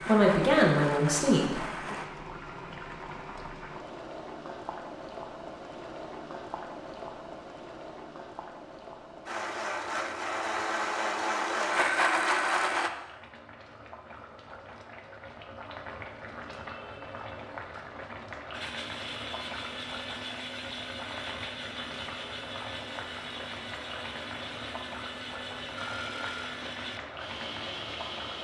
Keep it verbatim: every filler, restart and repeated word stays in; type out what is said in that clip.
when I began my long sleep.